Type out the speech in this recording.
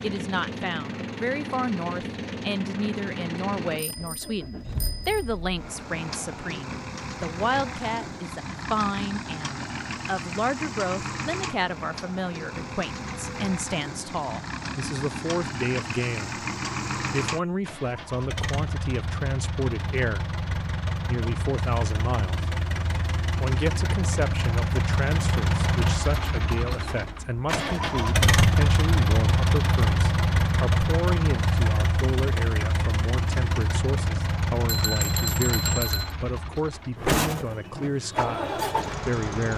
It is not found very far north and neither in Norway nor Sweden. There the lynx reigns supreme. The wildcat is a fine animal of larger growth than the cat of our familiar acquaintance and stands tall. This is the 4th day of Gale. If one reflects on the quantity of transported air, nearly 4,000 miles, one gets a conception of the transfers which such a gale affects and must conclude that potentially warm upper currents are pouring into our polar area from more temperate sources. Our light is very pleasant, but of course dependent on a clear sky, very rare.